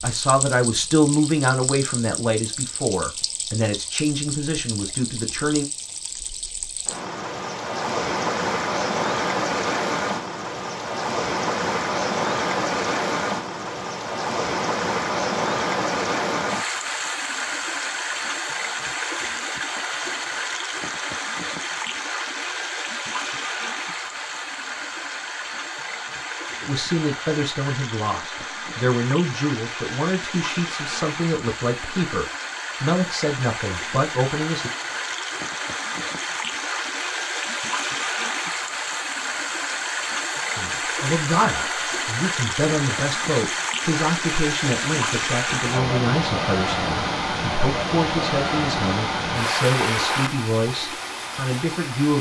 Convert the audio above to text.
I saw that I was still moving on away from that light as before, and that its changing position was due to the turning. It was seen that Featherstone had lost. There were no jewels, but 1 or 2 sheets of something that looked like paper. Melek said nothing, but opening his... Legata, you can bet on the best boat. His occupation at length attracted the roving eyes of Featherstone. He poked forth his head from his helmet and said in a sleepy voice, on a different view of